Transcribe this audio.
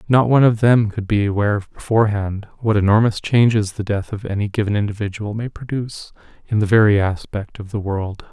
Not one of them could be aware beforehand what enormous changes the death of any given individual may produce in the very aspect of the world.